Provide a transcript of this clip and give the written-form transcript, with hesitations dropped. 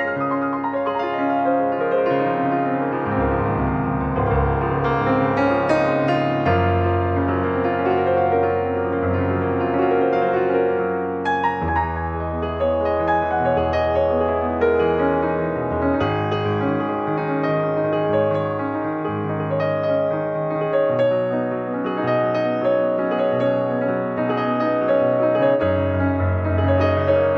(no speech)